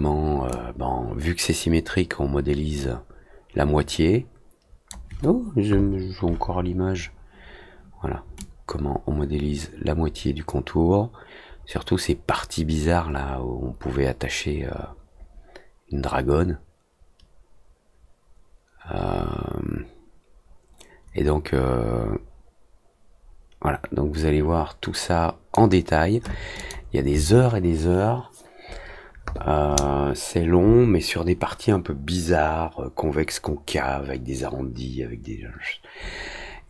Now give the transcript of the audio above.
Vu que c'est symétrique, on modélise la moitié. Oh, je joue encore l'image. Voilà comment on modélise la moitié du contour. Surtout ces parties bizarres là où on pouvait attacher une dragonne. Et donc voilà, donc vous allez voir tout ça en détail. Il y a des heures et des heures. C'est long, mais sur des parties un peu bizarres, convexes, concaves, avec des arrondis, avec des...